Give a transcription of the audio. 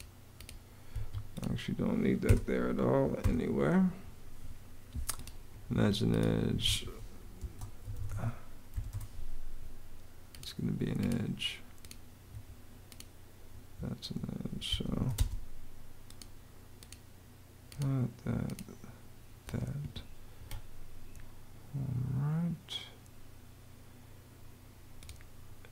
Actually don't need that there at all anywhere. And that's an edge. It's going to be an edge. That's an edge, so that. All right.